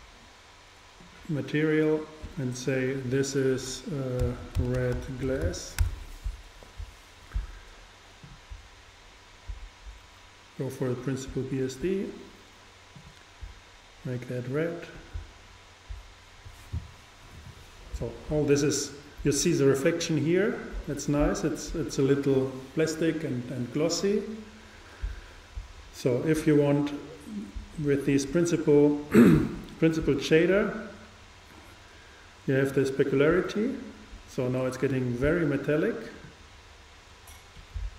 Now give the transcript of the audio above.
material and say this is red glass. Go for the principal PSD, make that red. So all this is, you see the reflection here, that's nice, it's a little plastic and glossy. So if you want with this principal shader, you have the specularity, so now it's getting very metallic.